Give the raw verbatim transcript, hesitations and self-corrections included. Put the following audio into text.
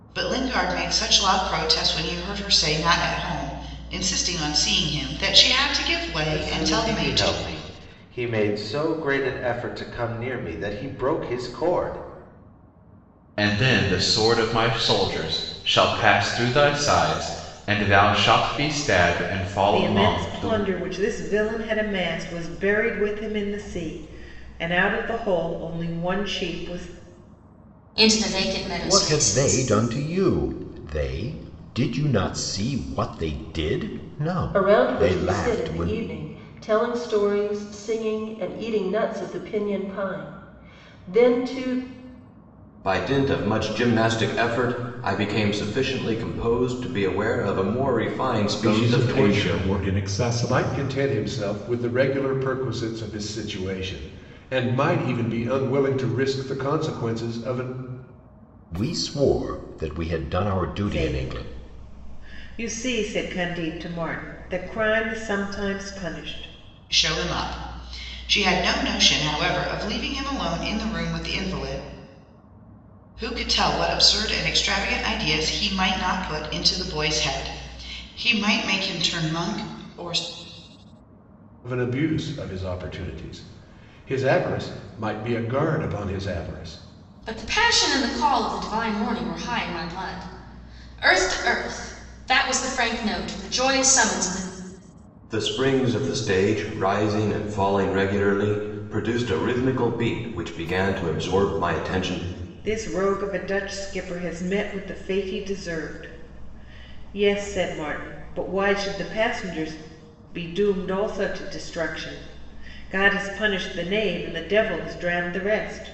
But Lingard made such loud protests when he heard her say not at home, insisting on seeing him, that she had to give way and tell the maid to help me. He made so great an effort to come near me that he broke his cord. And then the sword of my soldiers shall pass through thy sides, and thou shalt be stabbed and fall the among the immense plunder which this villain had amassed was buried with him in the sea, and out of the whole only one sheep was. Into the vacant meadows. What have they done to you? They? Did you not see what they did? No. Around which we sit in the evening, telling stories, singing, and eating nuts of the pinyon pine. Then too. By dint of much gymnastic effort, I became sufficiently composed to be aware of a more refined species of torture. Work in excess might content himself with the regular perquisites of his situation, and might even be unwilling to risk the consequences of an... We swore that we had done our duty in England. You see, said Candide to Martin, that crime is sometimes punished. Show him up. She had no notion, however, of leaving him alone in the room with the invalid. Who could tell what absurd and extravagant ideas he might not put into the boy's head? He might make him turn monk, or... of an abuse of his opportunities. His avarice might be a guard upon his avarice. But the passion and the call of the divine morning were high in my blood. Earth to earth, that was the frank note, the joyous summons of the... The springs of the stage, rising and falling regularly, produced a rhythmical beat which began to absorb my attention. This rogue of a Dutch skipper has met with the fate he deserved. Yes, said Martin, but why should the passengers be doomed also to destruction? God has punished the knave, and the devil has drowned the rest.